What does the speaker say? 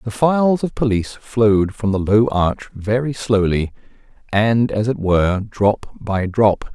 The files of police flowed from the low arch very slowly, and, as it were, drop by drop,